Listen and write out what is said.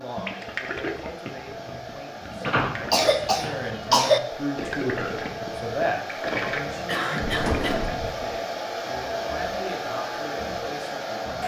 long. It will cultivate here and through to so that